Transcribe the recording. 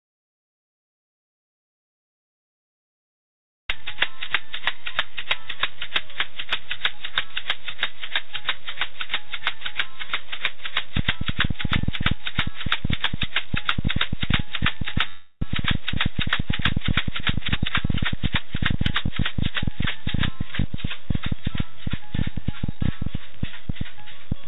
(no speech)